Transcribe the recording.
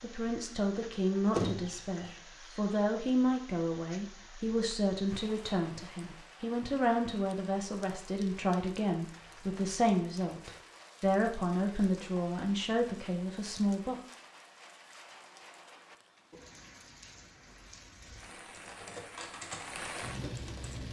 The prince told the king not to despair, for though he might go away, he was certain to return to him. He went around to where the vessel rested and tried again, with the same result. Thereupon opened the drawer and showed the caliph a small book.